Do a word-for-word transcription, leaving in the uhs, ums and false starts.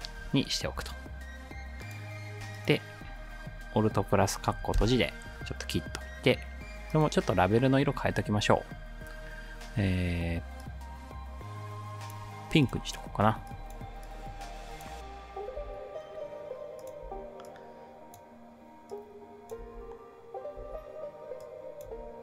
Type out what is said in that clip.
にしておくと。で、オルトプラスカッコ閉じでちょっと切っといて、これもちょっとラベルの色変えときましょう。えー、ピンクにしとこうかな。